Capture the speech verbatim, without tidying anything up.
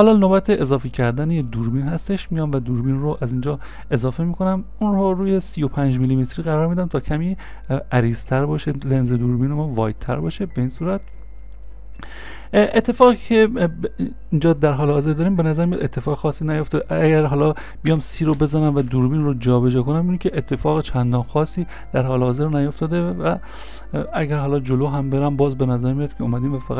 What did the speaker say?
حالا نوبت اضافه کردن یه دوربین هستش. میام و دوربین رو از اینجا اضافه میکنم، اون رو روی سی و پنج میلیمتری قرار میدم تا کمی عریض‌تر باشه، لنز دوربین ما وایدتر باشه. به این صورت اتفاقی که اینجا در حال حاضر داریم به نظر میاد اتفاق خاصی نیفته. اگر حالا بیام سی رو بزنم و دوربین رو جابجا کنم میبینید که اتفاق چندان خاصی در حال حاضر نیفتاده و اگر حالا جلو هم برم باز به نظر میاد که اومدیم و فقط